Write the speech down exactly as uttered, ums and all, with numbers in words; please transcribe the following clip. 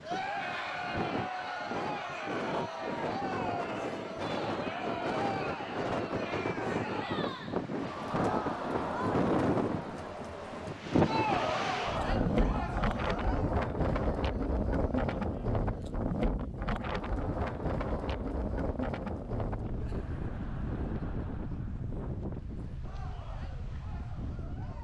(no speech)